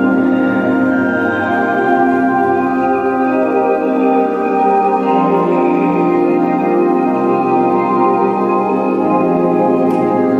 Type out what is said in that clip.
(no speech)